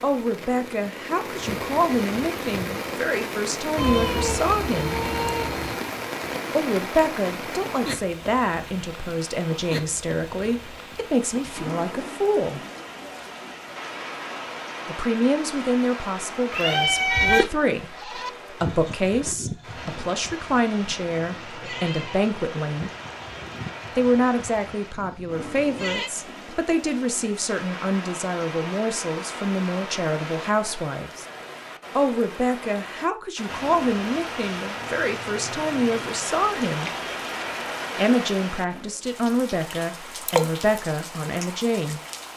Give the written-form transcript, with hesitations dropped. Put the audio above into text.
Oh, Rebecca, how could you call him a nickname the very first time you ever saw him? Oh, Rebecca, don't let's say that, interposed Emma Jane hysterically. It makes me feel like a fool. The premiums within their possible grasp were 3. A bookcase, a plush reclining chair, and a banquet lamp. They were not exactly popular favorites, but they did receive certain undesirable morsels from the more charitable housewives. Oh, Rebecca, how could you call him a nickname the very first time you ever saw him? Emma Jane practiced it on Rebecca, and Rebecca on Emma Jane.